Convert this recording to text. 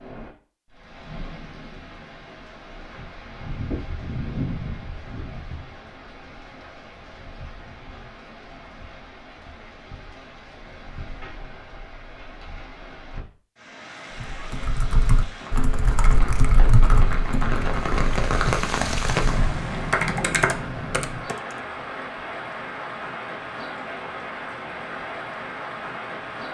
(no speech)